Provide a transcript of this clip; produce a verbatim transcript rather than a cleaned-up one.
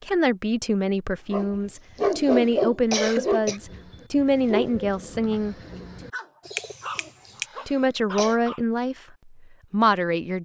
Can there be too many perfumes, too many open rosebuds, too many nightingales singing, too much aurora in life? Moderate your